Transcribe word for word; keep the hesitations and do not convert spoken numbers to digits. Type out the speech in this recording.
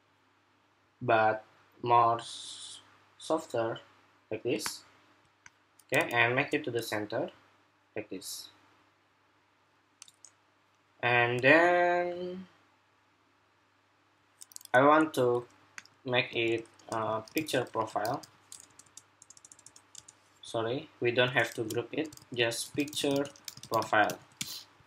but more softer, like this. Okay, and make it to the center, like this. And then I want to make it uh, picture profile. Sorry, we don't have to group it, just picture profile.